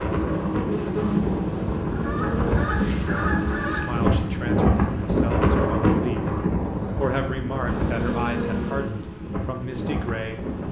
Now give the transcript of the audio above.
The smile she transferred from herself to Unbelief, or have remarked that her eyes had hardened from misty gray